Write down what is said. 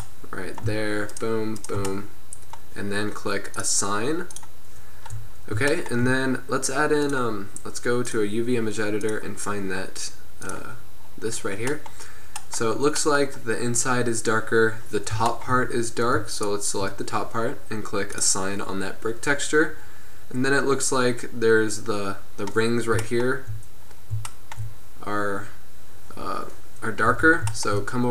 right there, boom, boom, and then click Assign. Okay, and then let's add in, let's go to a UV image editor and find that, this right here. So it looks like the inside is darker, the top part is dark, so let's select the top part and click Assign on that brick texture. And then it looks like there's the rings right here are darker, so come over